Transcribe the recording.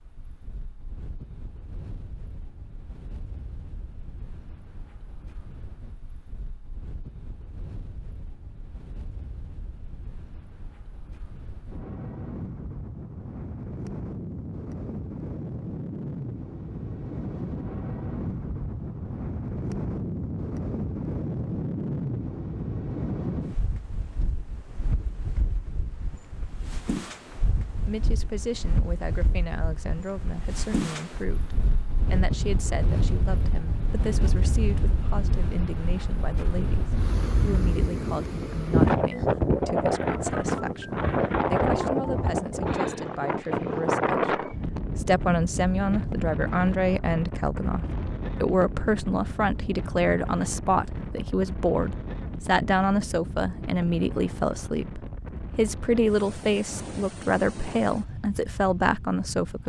Mitya's position with Agrafena Alexandrovna had certainly improved, and that she had said that she loved him, but this was received with positive indignation by the ladies, who immediately called him a naughty man, to his great satisfaction. They questioned all the peasants suggested by Trifon Borissovich, Stepan and Semyon, the driver Andrei, and Kalganov. It were a personal affront, he declared on the spot that he was bored, sat down on the sofa, and immediately fell asleep. His pretty little face looked rather pale as it fell back on the sofa